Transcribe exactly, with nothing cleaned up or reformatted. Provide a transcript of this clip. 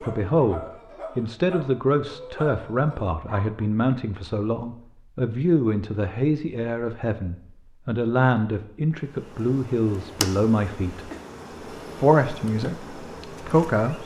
For behold, instead of the gross turf rampart I had been mounting for so long, a view into the hazy air of heaven, and a land of intricate blue hills below my feet. Forest music. Coca